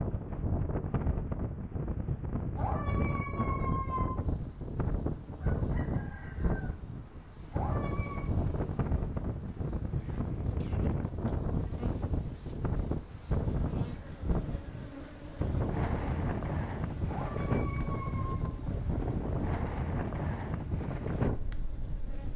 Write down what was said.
(no speech)